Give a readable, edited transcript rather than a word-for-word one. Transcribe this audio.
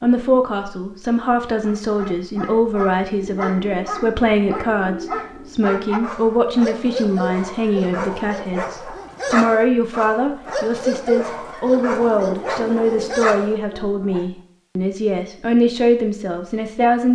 On the forecastle, some half-dozen soldiers in all varieties of undress were playing at cards, smoking, or watching the fishing lines hanging over the catheads. Tomorrow your father, your sisters, all the world shall know the story you have told me. And as yet only showed themselves in 1,000